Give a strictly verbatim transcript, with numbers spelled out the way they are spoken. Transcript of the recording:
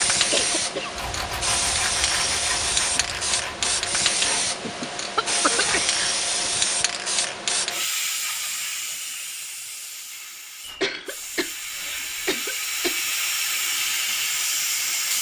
(no speech)